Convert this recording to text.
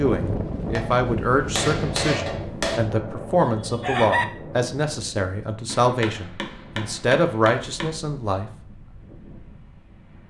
doing, if I would urge circumcision and the performance of the law as necessary unto salvation, instead of righteousness and life?